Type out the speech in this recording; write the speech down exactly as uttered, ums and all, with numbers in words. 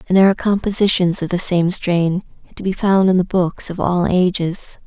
and there are compositions of the same strain to be found in the books of all ages.